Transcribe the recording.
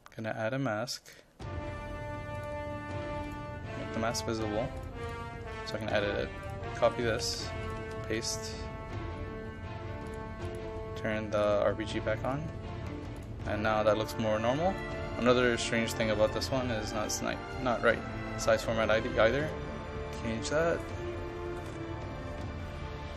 Gonna add a mask. Make the mask visible. So I can edit it. Copy this. Paste. Turn the RPG back on. And now that looks more normal. Another strange thing about this one is it's not right size format either. Change that.